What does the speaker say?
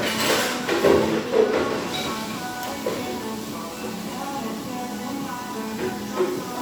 (no speech)